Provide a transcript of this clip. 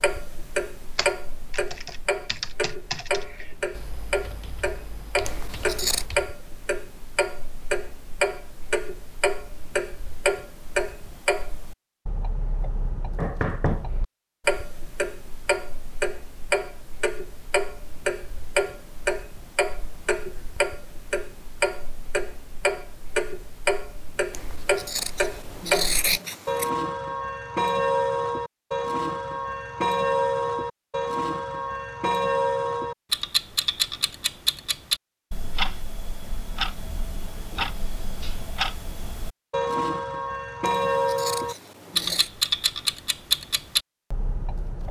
(no speech)